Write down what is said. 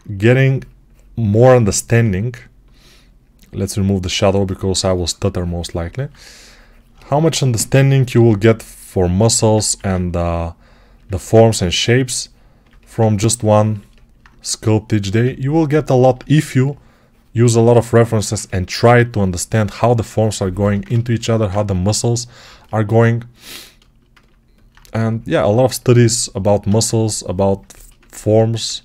getting more understanding. Let's remove the shadow because I will stutter most likely. How much understanding you will get for muscles and the forms and shapes from just one sculpt each day. You will get a lot if you use a lot of references and try to understand how the forms are going into each other, how the muscles are going. And yeah, a lot of studies about muscles, about forms,